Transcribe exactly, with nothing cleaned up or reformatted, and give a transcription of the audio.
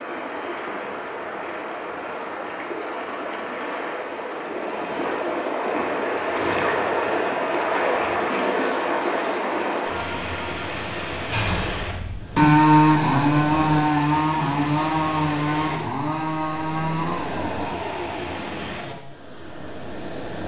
(no speech)